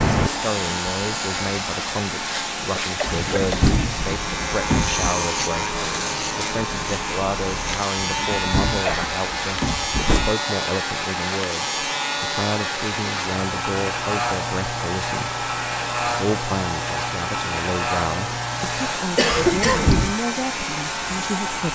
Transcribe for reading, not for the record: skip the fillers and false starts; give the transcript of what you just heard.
scurrying noise was made by the convicts rushing to a Guernsey to escape the threatening shower of grape. The sense of desperado cowering before the muzzle of a howitzer spoke more eloquently than words. The crowd of prisoners round the door held their breath to listen. "All planned," says Gabbett in a low growl. The cat's eyes were glaring even more rapidly than she had said